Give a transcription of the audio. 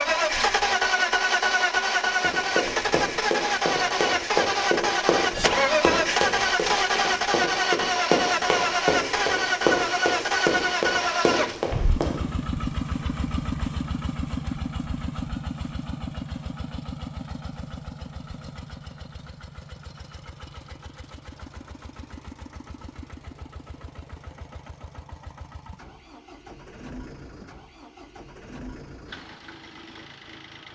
(no speech)